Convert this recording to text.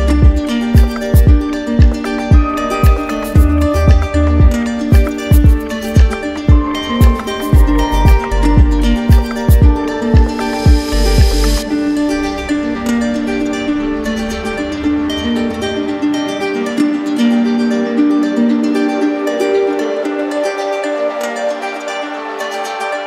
(no speech)